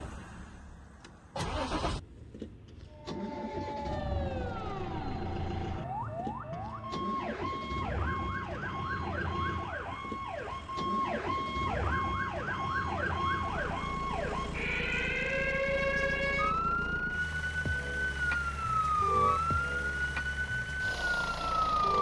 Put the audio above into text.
(no speech)